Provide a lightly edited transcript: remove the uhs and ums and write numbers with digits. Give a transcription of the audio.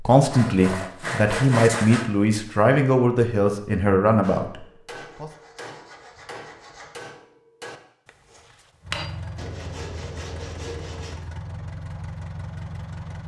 constantly that he might meet Louise driving over the hills in her runabout.